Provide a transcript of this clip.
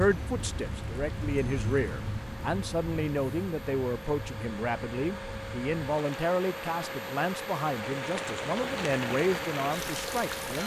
heard footsteps directly in his rear, and suddenly noting that they were approaching him rapidly, he involuntarily cast a glance behind him just as one of the men raised an arm to strike the